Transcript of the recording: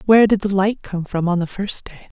Where did the light come from on the first day?